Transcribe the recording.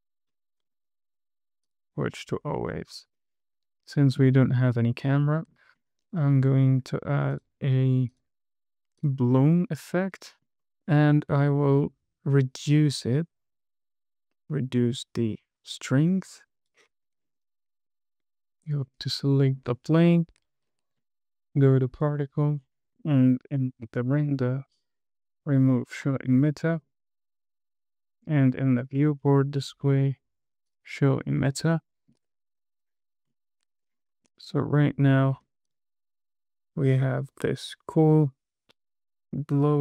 Switch to always. Since we don't have any camera, I'm going to add a bloom effect, and I will reduce it. Reduce the strength. You have to select the plane, go to particle, and in the render, remove show in meta, and in the viewport display, show in meta. So right now we have this cool glow